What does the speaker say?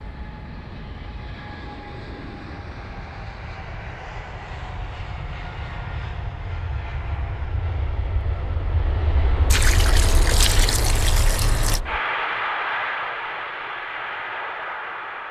(no speech)